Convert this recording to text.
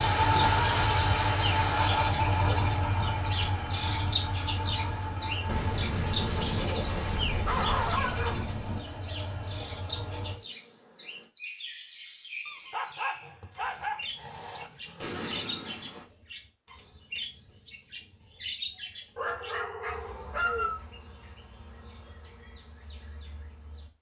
(no speech)